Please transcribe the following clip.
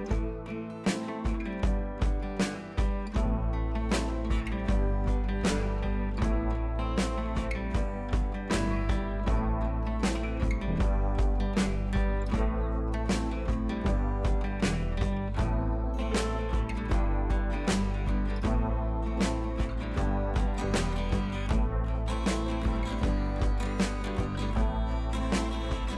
(no speech)